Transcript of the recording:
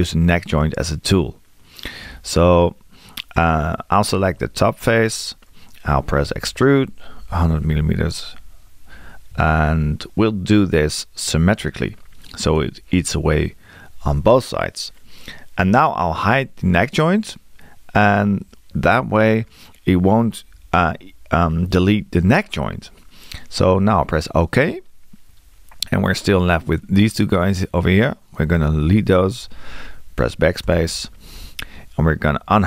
use a neck joint as a tool. So I'll select the top face, I'll press extrude 100 millimeters, and we'll do this symmetrically so it eats away on both sides. And now I'll hide the neck joint, and that way it won't delete the neck joint. So now I'll press OK, and we're still left with these two guys over here. We're gonna delete those, press backspace, and we're gonna unhide